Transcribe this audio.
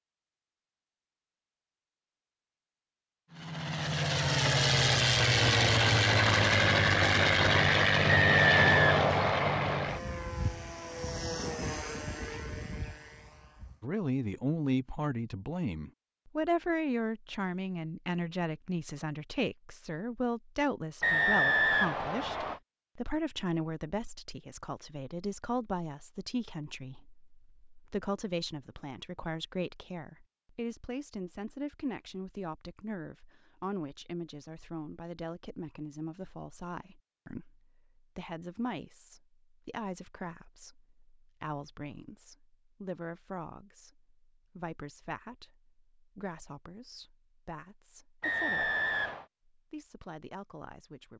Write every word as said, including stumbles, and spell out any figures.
Really the only party to blame. Whatever your charming and energetic nieces undertake, sir, will doubtless be well accomplished. The part of China where the best tea is cultivated is called by us the tea country. The cultivation of the plant requires great care. It is placed in sensitive connection with the optic nerve, on which images are thrown by the delicate mechanism of the false eye. The heads of mice, the eyes of crabs, owls' brains, liver of frogs, viper's fat, grasshoppers, bats, et cetera. These supplied the alkalis which were